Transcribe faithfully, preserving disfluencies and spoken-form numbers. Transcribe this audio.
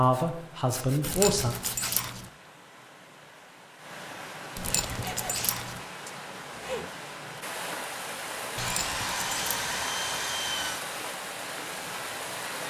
father, husband or son.